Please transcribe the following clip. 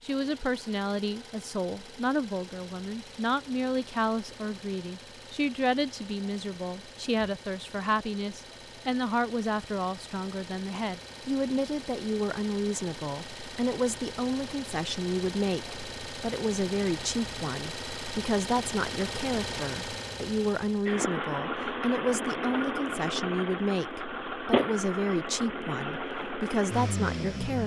She was a personality, a soul, not a vulgar woman, not merely callous or greedy. She dreaded to be miserable. She had a thirst for happiness, and the heart was after all stronger than the head. You admitted that you were unreasonable, and it was the only concession you would make. But it was a very cheap one, because that's not your character. That you were unreasonable, and it was the only concession you would make. But it was a very cheap one, because that's not your character.